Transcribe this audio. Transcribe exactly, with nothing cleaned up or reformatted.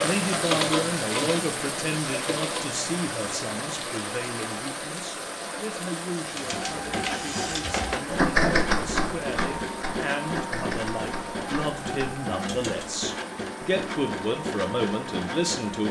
Lady Barbara no longer pretended not to see her son's prevailing weakness. With her usual courage, she faced him squarely, and, mother-like, loved him nonetheless. Get Goodwood for a moment and listen to